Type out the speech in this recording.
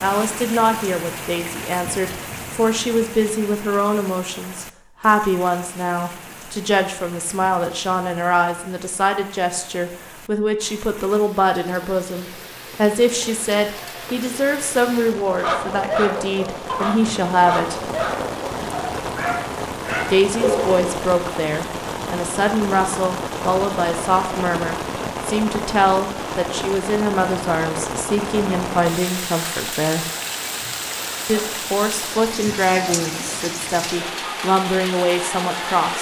Alice did not hear what Daisy answered, for she was busy with her own emotions, happy ones now, to judge from the smile that shone in her eyes and the decided gesture with which she put the little bud in her bosom, as if she said, "He deserves some reward for that good deed, and he shall have it." Daisy's voice broke there, and a sudden rustle, followed by a soft murmur, seemed to tell that she was in her mother's arms, seeking and finding comfort there. "His horse, foot, and dragoons," said Stuffy, lumbering away somewhat cross.